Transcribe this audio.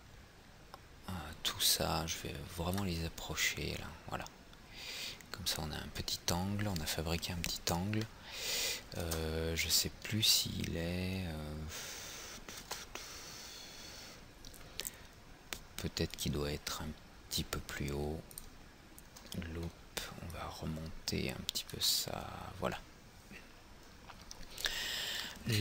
tout ça, je vais vraiment les approcher là, voilà. Comme ça on a un petit angle, on a fabriqué un petit angle. Je sais plus s'il est... peut-être qu'il doit être un petit peu plus haut. Loop, on va remonter un petit peu ça, voilà.